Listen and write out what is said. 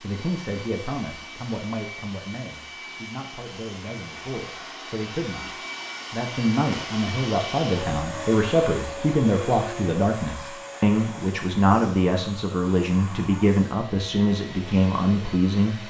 And the king said, "Be it Thomas, come what might, come what may." He'd not part Billy and Megan, the fools, for they could not. That same night, on the hills outside the town, there were shepherds, keeping their flocks through the darkness. Which was not of the essence of religion, to be given up as soon as it became unpleasing,